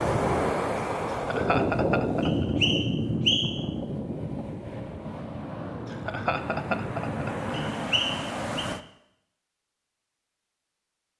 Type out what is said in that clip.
(no speech)